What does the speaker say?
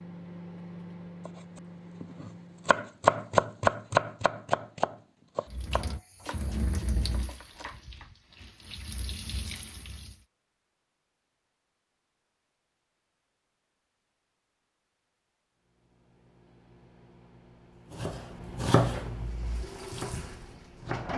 (no speech)